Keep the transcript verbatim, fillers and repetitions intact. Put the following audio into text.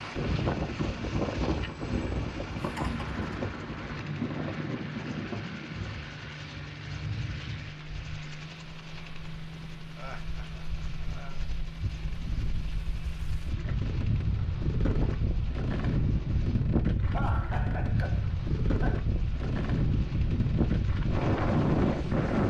(no speech)